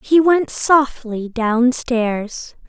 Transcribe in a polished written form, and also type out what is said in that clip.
He went softly downstairs.